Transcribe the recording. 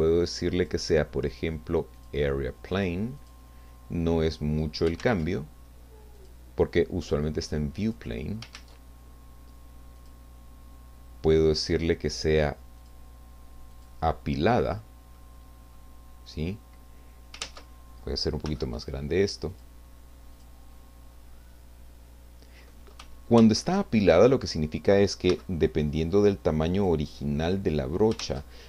Puedo decirle que sea, por ejemplo, airplane. No es mucho el cambio, porque usualmente está en viewplane. Puedo decirle que sea apilada, ¿sí? Voy a hacer un poquito más grande esto. Cuando está apilada, lo que significa es que dependiendo del tamaño original de la brocha,